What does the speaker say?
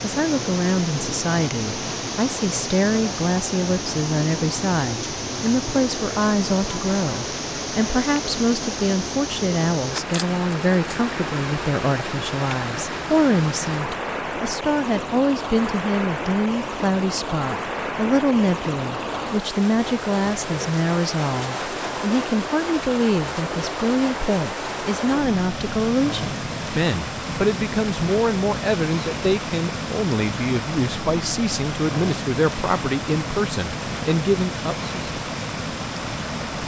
As I look around in society, I see starry, glassy ellipses on every side, in the place where eyes ought to grow, and perhaps most of the unfortunate owls get along very comfortably with their artificial eyes. Poor innocent! A star had always been to him a dim, cloudy spot, a little nebula, which the magic glass has now resolved, and he can hardly believe that this brilliant point is not an optical illusion. But it becomes more and more evident that they can only be of use by ceasing to administer their property in person and giving up